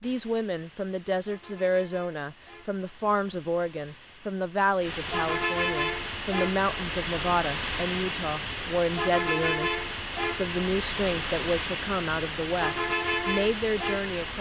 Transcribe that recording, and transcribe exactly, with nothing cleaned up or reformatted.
These women, from the deserts of Arizona, from the farms of Oregon, from the valleys of California, from the mountains of Nevada and Utah, were in deadly earnest of the new strength that was to come out of the West, made their journey across